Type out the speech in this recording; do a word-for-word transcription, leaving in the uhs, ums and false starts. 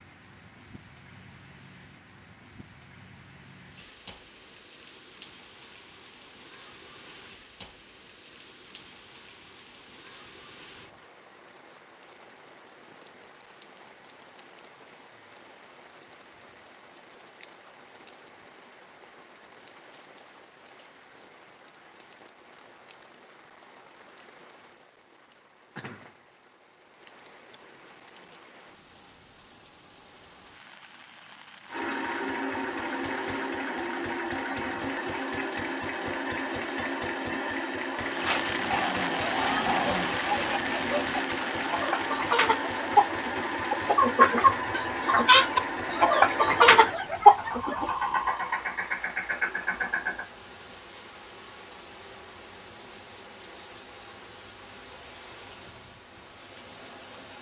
(no speech)